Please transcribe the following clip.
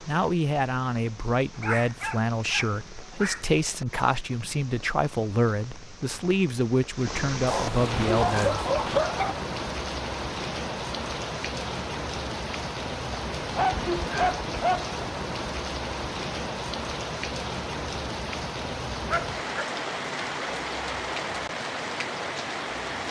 Now he had on a bright red flannel shirt. His tastes and costume seemed a trifle lurid, the sleeves of which were turned up above the elbows.